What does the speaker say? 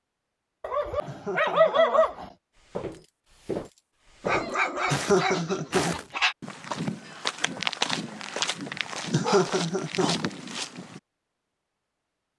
(no speech)